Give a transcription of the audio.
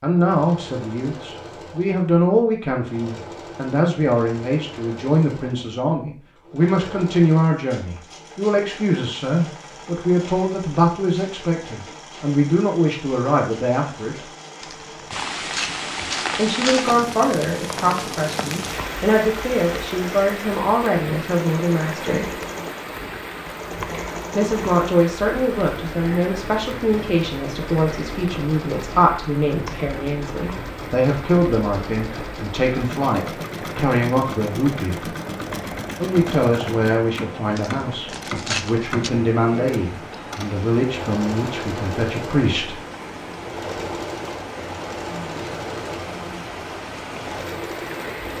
"And now," said the youths, "we have done all we can for you, and as we are in haste to rejoin the prince's army, we must continue our journey. You will excuse us, sir, but we are told that a battle is expected, and we do not wish to arrive the day after it." And she would have gone farther if Cox pressed him, and had declared that she regarded him already as her lord and master. Mrs. Mountjoy certainly looked as though no special communication as to Florence's future movements ought to be made to Harry Annesley. "They have killed them, I think, and taken flight, carrying off their booty. Only tell us where we shall find a house, at which we can demand aid, and a village from which we can fetch a priest."